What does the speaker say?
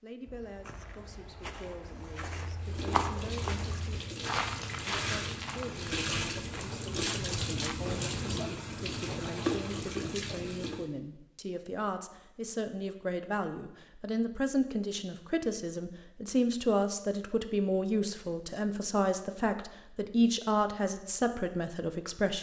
Lady Bellairs' gossips with girls at the races could bring some very interesting experiences and quite extraordinary information on hormones associated with the mental and physical training of women. The of the arts is certainly of great value, but in the present condition of criticism, it seems to us that it would be more useful to emphasize the fact that each art has its separate method of expression.